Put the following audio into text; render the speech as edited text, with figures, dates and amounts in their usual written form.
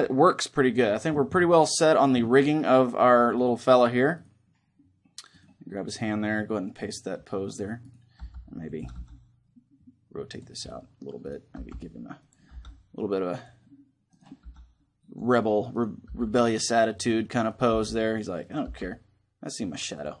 it works pretty good. I think we're pretty well set on the rigging of our little fella here. Grab his hand there, go ahead and paste that pose there. Maybe rotate this out a little bit, maybe give him a little bit of a rebellious attitude kind of pose there. He's like, I don't care. I see my shadow.